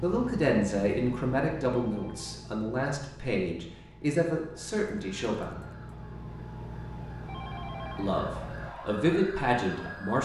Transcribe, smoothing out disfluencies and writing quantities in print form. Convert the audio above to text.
The low cadenza in chromatic double notes on the last page is of a certainty Chopin. Love, a vivid pageant